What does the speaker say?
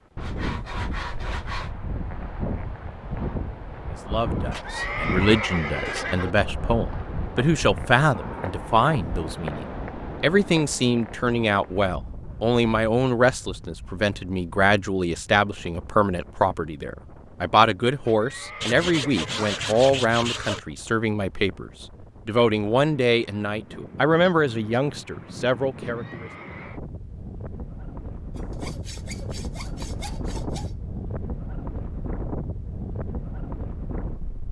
As love does, and religion does, and the best poem. But who shall fathom and define those meanings? Everything seemed turning out well, only my own restlessness prevented me gradually establishing a permanent property there. I bought a good horse, and every week went all round the country serving my papers, devoting one day and night to it. I remember as a youngster several characteristics.